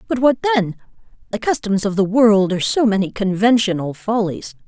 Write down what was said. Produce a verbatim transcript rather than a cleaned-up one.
But what then? The customs of the world are so many conventional follies.